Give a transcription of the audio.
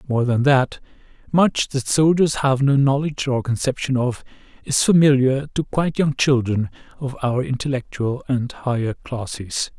More than that, much that soldiers have no knowledge or conception of is familiar to quite young children of our intellectual and higher classes.